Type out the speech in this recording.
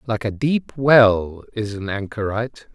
Like a deep well is an anchor, right?